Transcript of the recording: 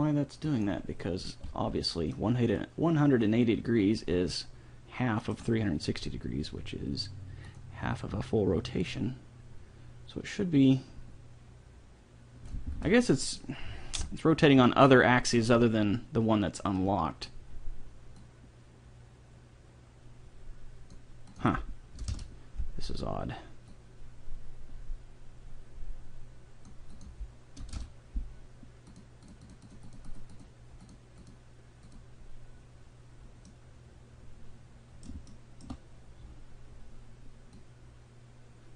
why that's doing that, because obviously 180 degrees is half of 360 degrees, which is half of a full rotation. So it should be, I guess it's rotating on other axes other than the one that's unlocked. Huh. This is odd.